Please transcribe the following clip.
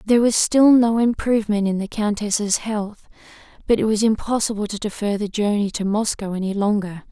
There was still no improvement in the Countess's health, but it was impossible to defer the journey to Moscow any longer.